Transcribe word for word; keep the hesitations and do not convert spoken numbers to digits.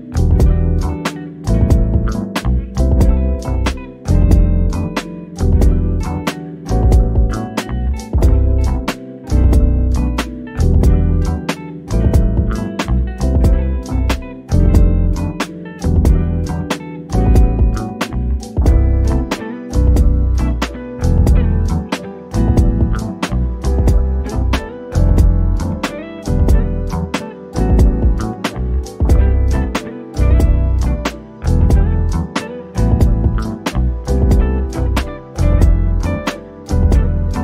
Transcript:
(no speech)